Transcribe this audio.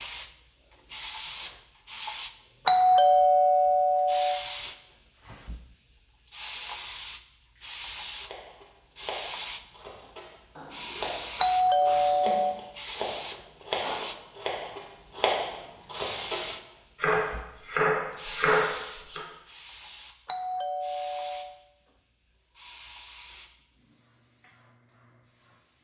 (no speech)